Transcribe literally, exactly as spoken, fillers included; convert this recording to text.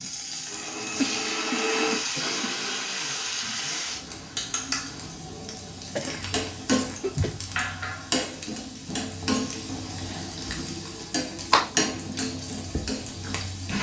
(no speech)